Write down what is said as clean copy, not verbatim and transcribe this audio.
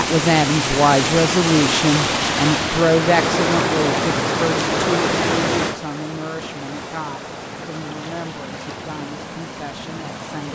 with Adams' wise resolution, and throve excellently for the first 2 or 3 weeks on the nourishment it got from the remembrance of Dinah's confession at Sunday